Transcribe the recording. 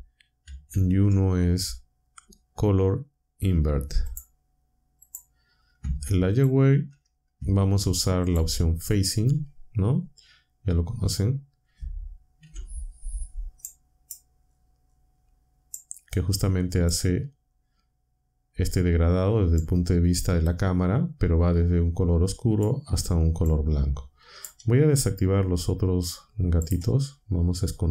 y uno es color invert. En layerware vamos a usar la opción facing, ¿no? Ya lo conocen, que justamente hace este degradado desde el punto de vista de la cámara, pero va desde un color oscuro hasta un color blanco. Voy a desactivar los otros gatitos. Vamos a esconder